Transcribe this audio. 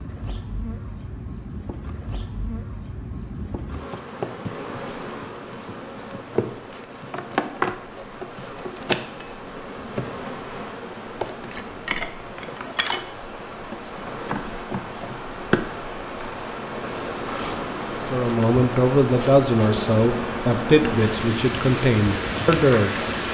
For a moment over the dozen or so of tidbits which it contained. Murder!